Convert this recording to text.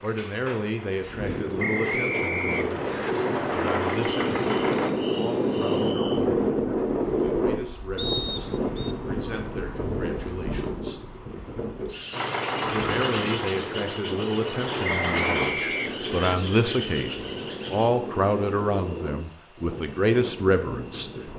Ordinarily, they attracted little attention, but this all crowd the greatest reverence present their congratulations. Ordinarily, they attracted little attention in the village, but on this occasion, all crowded around them with the greatest reverence